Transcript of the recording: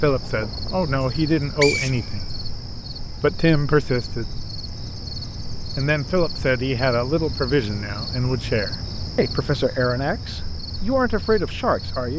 Philip said, "Oh no, he didn't owe anything." But Tim persisted. And then Philip said he had a little provision now and would share. "Hey, Professor Aronnax, you aren't afraid of sharks, are you?"